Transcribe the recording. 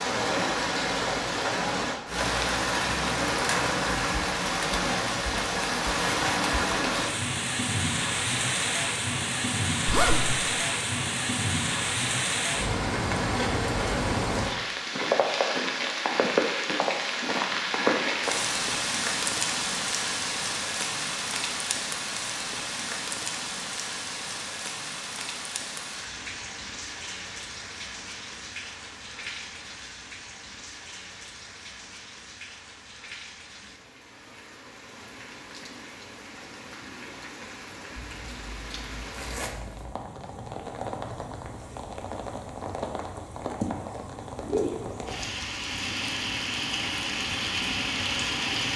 (no speech)